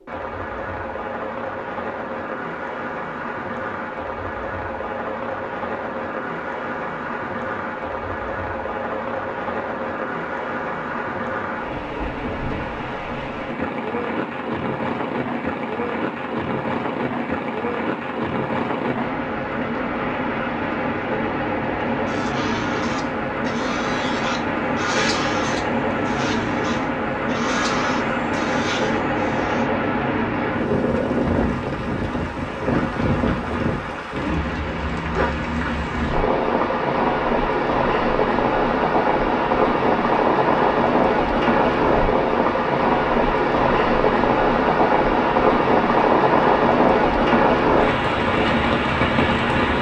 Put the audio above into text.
(no speech)